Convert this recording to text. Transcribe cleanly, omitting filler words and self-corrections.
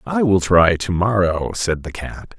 "I will try tomorrow," said the cat.